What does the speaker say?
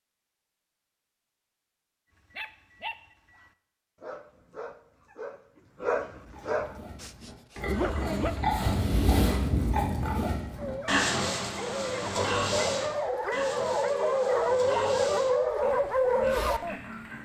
(no speech)